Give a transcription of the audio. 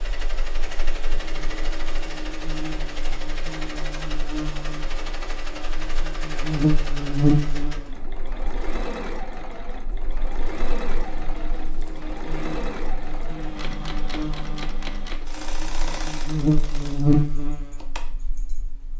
(no speech)